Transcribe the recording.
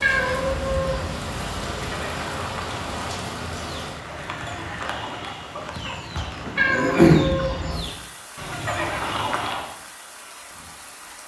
(no speech)